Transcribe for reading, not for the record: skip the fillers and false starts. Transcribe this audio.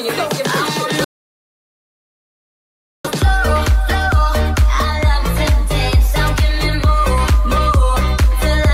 (no speech)